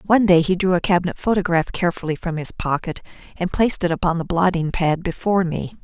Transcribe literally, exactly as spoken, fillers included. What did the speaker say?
One day he drew a cabinet photograph carefully from his pocket and placed it upon the blotting pad before me.